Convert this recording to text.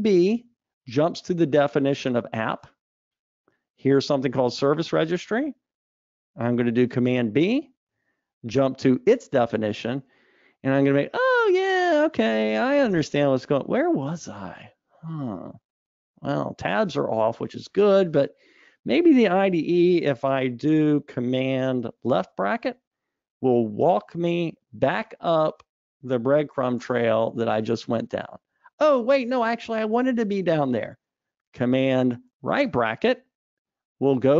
B jumps to the definition of app. Here's something called service registry. I'm going to do Command B, jump to its definition, and I'm going to make, oh yeah, okay, I understand what's going on. Where was I? Well, tabs are off, which is good, but maybe the IDE, if I do Command left bracket, will walk me back up the breadcrumb trail that I just went down. Oh, wait, no, actually, I wanted to be down there. Command right bracket will go